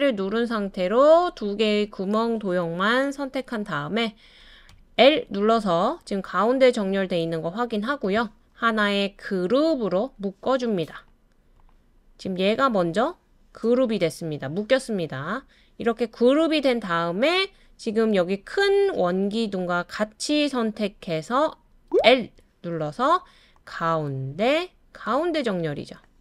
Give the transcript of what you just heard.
L을 누른 상태로 2개의 구멍 도형만 선택한 다음에 L 눌러서 지금 가운데 정렬되어 있는 거 확인하고요. 하나의 그룹으로 묶어줍니다. 지금 얘가 먼저 그룹이 됐습니다. 묶였습니다. 이렇게 그룹이 된 다음에 지금 여기 큰 원기둥과 같이 선택해서 L 눌러서 가운데 정렬이죠.